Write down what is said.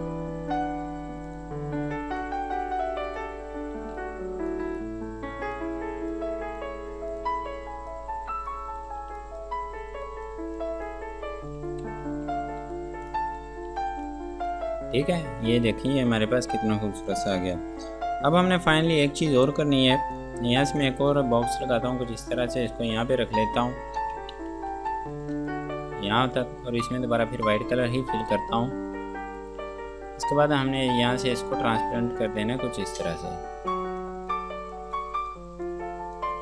ठीक है, ये देखिए हमारे पास कितना खूबसूरत सा आ गया। अब हमने फाइनली एक चीज़ और करनी है, यहाँ से मैं एक और बॉक्स लगाता हूँ कुछ इस तरह से, इसको यहाँ पे रख लेता हूँ यहाँ तक, और इसमें दोबारा फिर वाइट कलर ही फिल करता हूँ। इसके बाद हमने यहाँ से इसको ट्रांसपेरेंट कर देना कुछ इस तरह से।